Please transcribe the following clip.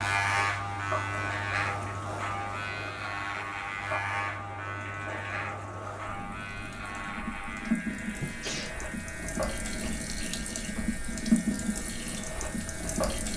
(no speech)